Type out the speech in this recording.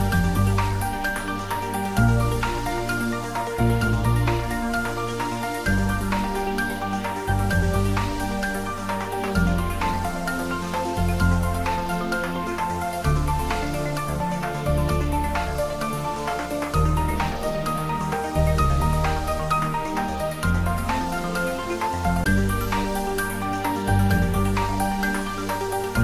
(no speech)